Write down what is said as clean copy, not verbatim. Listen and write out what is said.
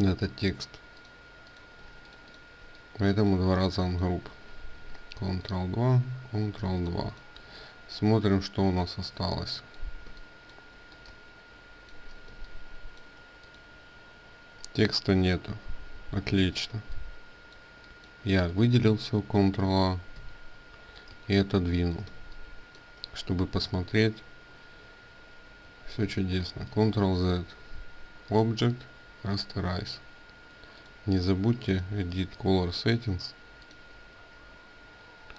этот текст. Поэтому 2 раза ungroup. Ctrl-2, Ctrl-2. Смотрим, что у нас осталось. Текста нету. Отлично. Я выделил все, Ctrl-A, и отодвинул, чтобы посмотреть. Все чудесно. Ctrl-Z. Object, Rasterize. Не забудьте Edit Color Settings.